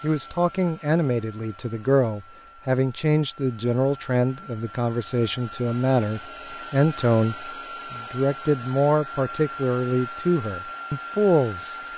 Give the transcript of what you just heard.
He was talking animatedly to the girl, having changed the general trend of the conversation to a manner and tone directed more particularly to her. "Fools!